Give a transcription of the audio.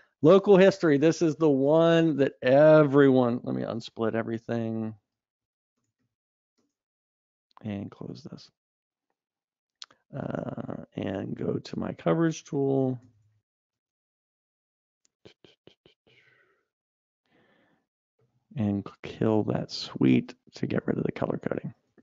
Local history, this is the one that everyone, let me unsplit everything and close this. And go to my coverage tool. And kill that suite to get rid of the color coding.